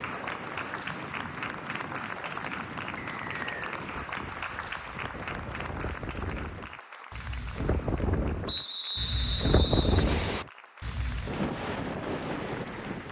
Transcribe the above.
(no speech)